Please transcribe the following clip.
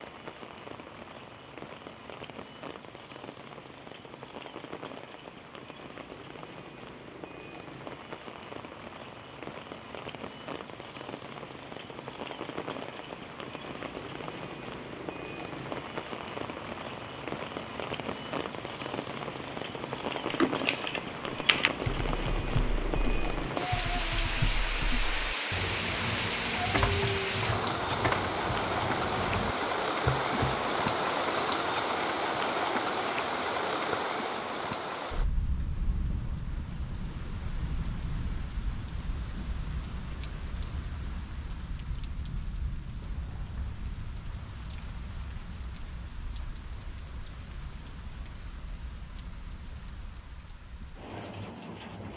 (no speech)